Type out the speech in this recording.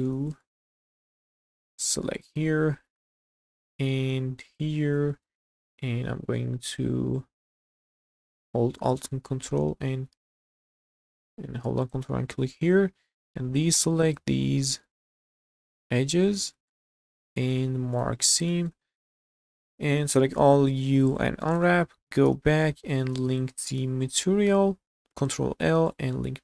select here and here, and I'm going to hold Alt and Control and hold on Control and click here, and deselect these edges and mark seam and select all U and unwrap. Go back and link the material, Control L and link